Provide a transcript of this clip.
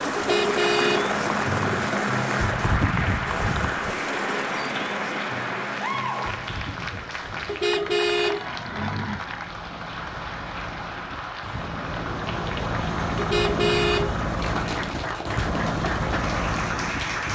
(no speech)